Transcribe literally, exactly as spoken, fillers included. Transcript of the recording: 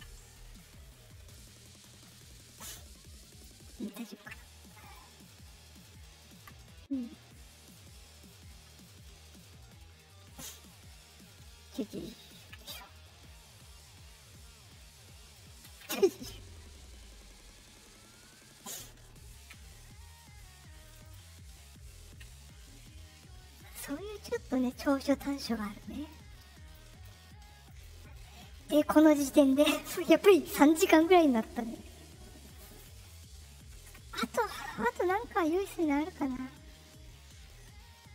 Hmm. Cuci.そういうちょっとね、長所短所があるね。で、この時点で、やっぱりさんじかんぐらいになったね。あと、あとなんか用意するのあるかな。